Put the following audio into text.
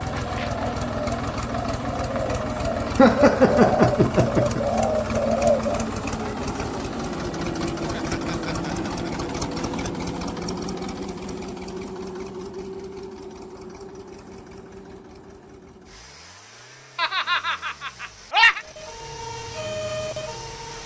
(no speech)